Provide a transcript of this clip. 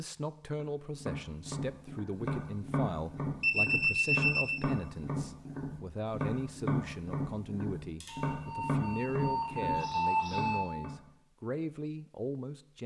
This nocturnal procession stepped through the wicket in file like a procession of penitents, without any solution of continuity, with a funereal care to make no noise, gravely, almost gently.